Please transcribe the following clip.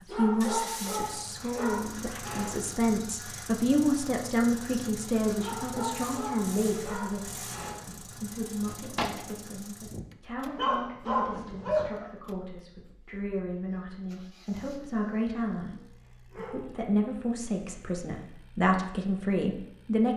A few more seconds of soul and suspense. A few more steps down the creaking stairs and she felt a strong hand laid for her wrist. Into the market whispering. Tower Park in the distance struck the quarters with dreary monotony, and hope was our great ally. A hope that never forsakes a prisoner, that of getting free. The next